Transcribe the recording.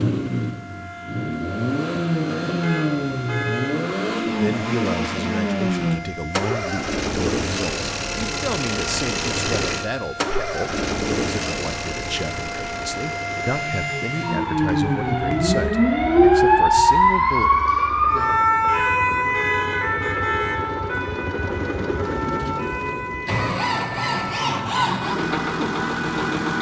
Then realizes your activation can take a long loop before the results. You tell me that St. keeps running that old pickle. Isn't likely to chat incredulously. Not have any advertiser working there in sight, except for a single bulletin.